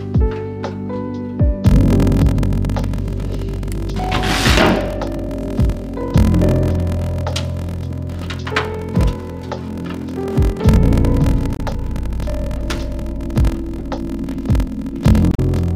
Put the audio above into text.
(no speech)